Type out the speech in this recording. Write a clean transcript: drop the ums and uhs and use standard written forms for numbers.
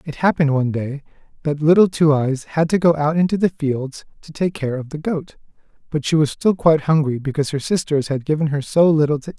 It happened one day that Little Two Eyes had to go out into the fields to take care of the goat, but she was still quite hungry because her sisters had given her so little to